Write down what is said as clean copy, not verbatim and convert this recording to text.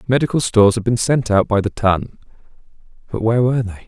Medical stores had been sent out by the ton. But where were they?